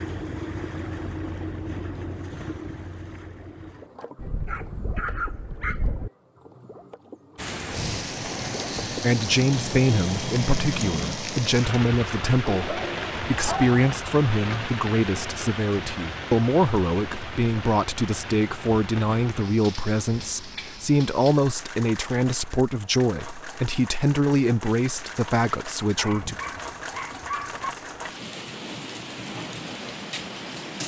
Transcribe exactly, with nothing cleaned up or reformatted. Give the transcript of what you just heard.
And James Bainham, in particular, the gentleman of the temple, experienced from him the greatest severity. The more heroic, being brought to the stake for denying the real presence, seemed almost in a transport of joy, and he tenderly embraced the faggots which were to